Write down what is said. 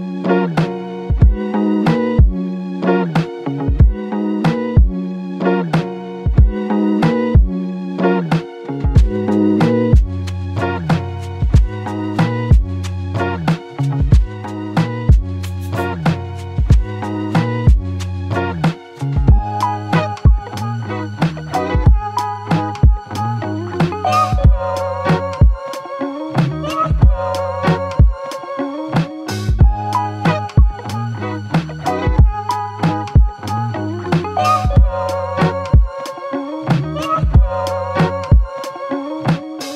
(no speech)